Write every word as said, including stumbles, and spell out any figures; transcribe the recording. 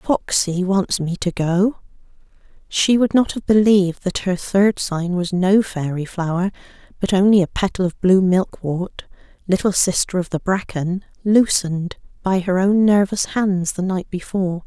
Foxy wants me to go." She would not have believed that her third sign was no fairy flower, but only a petal of blue milkwort, little sister of the bracken, loosened by her own nervous hands the night before.